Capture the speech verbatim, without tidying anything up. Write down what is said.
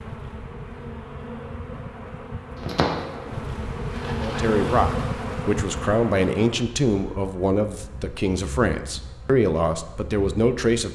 Military Rock, which was crowned by an ancient tomb of one of the kings of France. Area lost, but there was no trace of